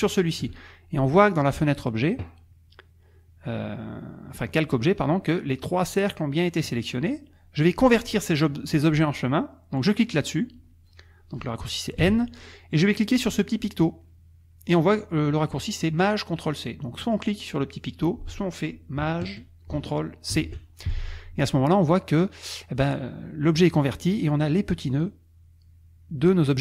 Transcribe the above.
sur celui-ci. Et on voit que dans la fenêtre objet, calque objet, pardon, que les 3 cercles ont bien été sélectionnés. Je vais convertir ces objets en chemin, donc je clique là-dessus, donc le raccourci c'est N, et je vais cliquer sur ce petit picto, et on voit le raccourci c'est Maj CTRL-C. Donc soit on clique sur le petit picto, soit on fait Maj CTRL-C. Et à ce moment-là, on voit que l'objet est converti, et on a les petits nœuds de nos objets